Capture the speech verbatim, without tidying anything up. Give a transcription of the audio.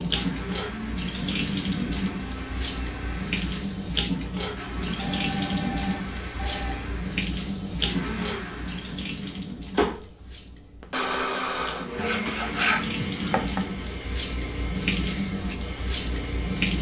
(no speech)